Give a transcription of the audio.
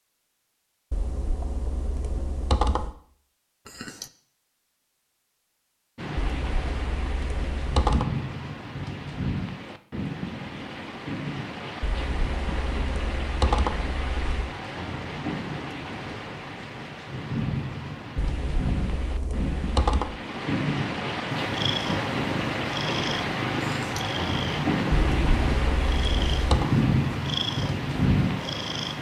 (no speech)